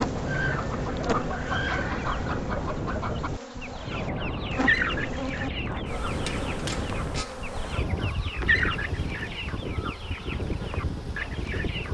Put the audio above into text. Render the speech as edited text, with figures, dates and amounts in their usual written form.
(no speech)